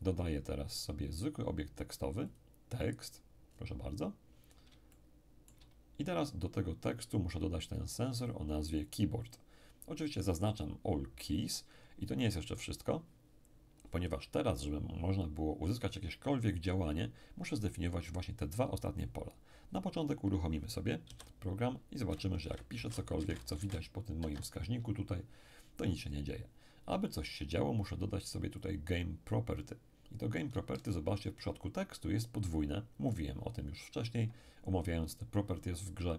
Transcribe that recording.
Dodaję teraz sobie zwykły obiekt tekstowy, tekst, proszę bardzo. I teraz do tego tekstu muszę dodać ten sensor o nazwie keyboard. Oczywiście zaznaczam all keys i to nie jest jeszcze wszystko, ponieważ teraz, żeby można było uzyskać jakiekolwiek działanie, muszę zdefiniować właśnie te dwa ostatnie pola. Na początek uruchomimy sobie program i zobaczymy, że jak piszę cokolwiek, co widać po tym moim wskaźniku tutaj, to nic się nie dzieje. Aby coś się działo, muszę dodać sobie tutaj game property. I to game property, zobaczcie, w przypadku tekstu jest podwójne. Mówiłem o tym już wcześniej, omawiając te properties w grze.